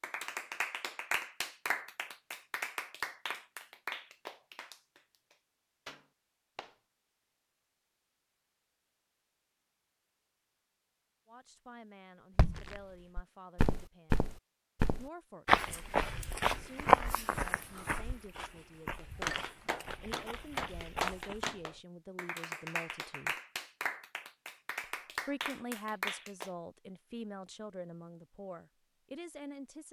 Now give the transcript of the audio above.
Watched by a man on whose fidelity my father could depend. Norfolk, soon found himself in the same difficulty as before, and he opened again a negotiation with the leaders of the multitude. Frequently had this result in female children among the poor. It is an anticipated